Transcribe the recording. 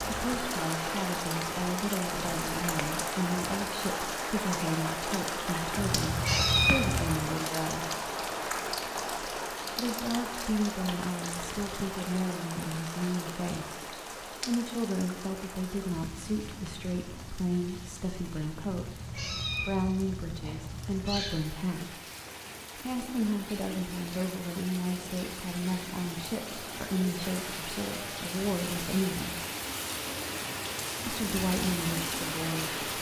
The postcard thousands by a widow adult man in an old ship figurehead torch and turban, still remembered well. But his large teary brown eyes still twinkled merrily in his new face, and the children felt that they did not suit the straight, plain, stuffy brown coat, brown knee breeches, and broad-brimmed hat. Passing half a dozen times over that the United States had enough on the ship for any shape or sort of war with anyone. Mr. Dwight knew the boy,